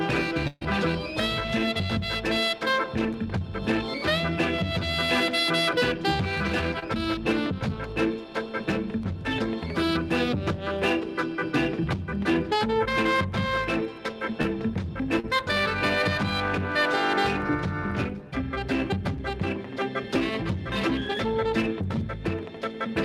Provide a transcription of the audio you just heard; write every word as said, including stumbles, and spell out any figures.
(no speech)